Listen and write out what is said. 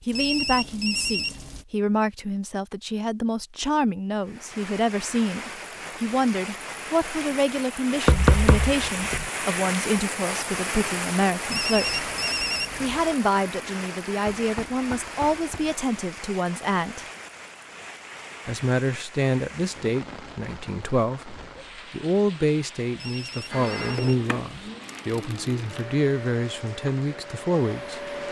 He leaned back in his seat. He remarked to himself that she had the most charming nose he had ever seen. He wondered what were the regular conditions and limitations of one's intercourse with a pretty American flirt. He had imbibed at Geneva the idea that one must always be attentive to one's aunt. As matters stand at this date, 1912, the Old Bay State needs the following new law. The open season for deer varies from 10 weeks to 4 weeks.